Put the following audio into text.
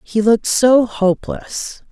He looked so hopeless.